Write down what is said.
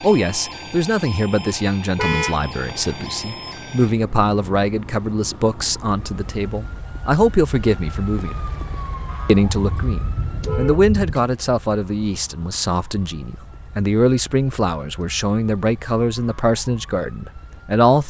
"Oh yes, there's nothing here but this young gentleman's library," said Lucy, moving a pile of ragged, coverless books onto the table. "I hope you'll forgive me for moving it." Beginning to look green, and the wind had got itself out of the east and was soft and genial, and the early spring flowers were showing their bright colors in the parsonage garden, and all